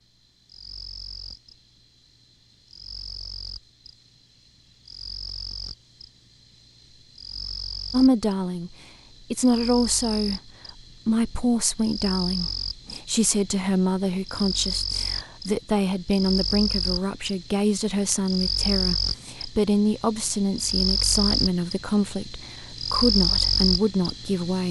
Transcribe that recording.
Mama, darling, it's not at all so. My poor sweet darling, she said to her mother, who, conscious that they had been on the brink of a rupture, gazed at her son with terror, but in the obstinacy and excitement of the conflict could not and would not give way.